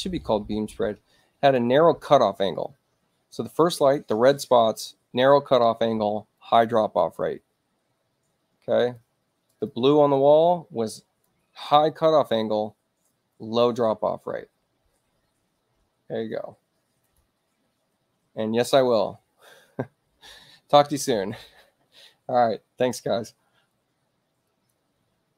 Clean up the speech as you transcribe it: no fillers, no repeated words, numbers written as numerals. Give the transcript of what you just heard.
should be called beam spread, had a narrow cutoff angle. So the first light, the red spots, narrow cutoff angle, high drop-off rate. Okay. The blue on the wall was high cutoff angle, low drop-off rate. There you go. And yes, I will. Talk to you soon. All right. Thanks, guys.